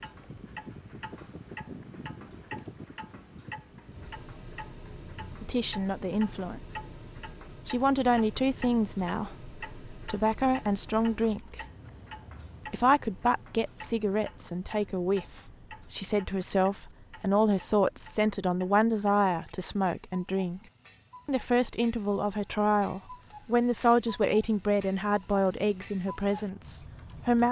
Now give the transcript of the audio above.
Petition, not the influence. She wanted only 2 things now, tobacco and strong drink. If I could but get cigarettes and take a whiff, she said to herself, and all her thoughts centred on the one desire to smoke and drink. In the first interval of her trial, when the soldiers were eating bread and hard-boiled eggs in her presence, her mouth